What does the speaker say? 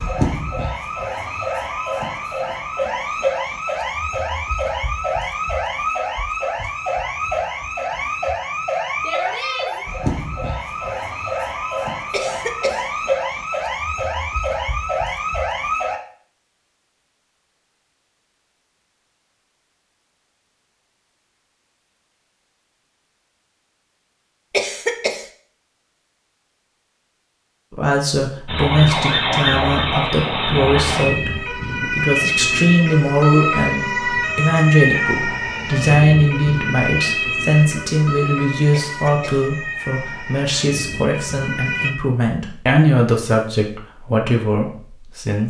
Whilst the domestic drama of the Glorious South, it was extremely moral and evangelical, designed indeed by its sensitively religious author for mercy's correction and improvement. Any other subject, whatever, since